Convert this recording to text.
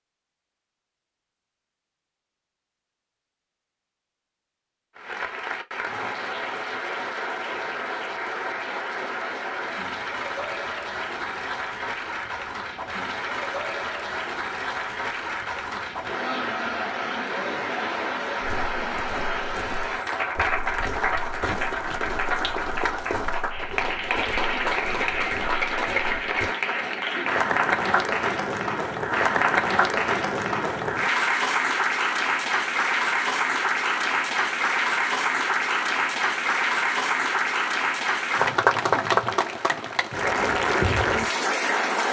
(no speech)